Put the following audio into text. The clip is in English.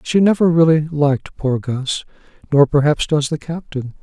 She never really liked poor Gus, nor perhaps does the captain.